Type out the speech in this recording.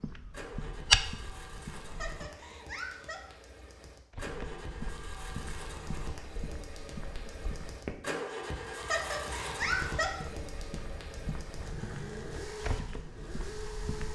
(no speech)